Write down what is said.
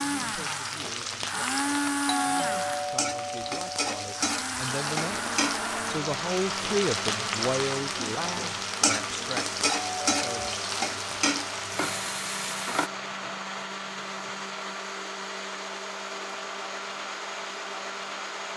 And then the next. So the whole tree of them wailed loud and abstract.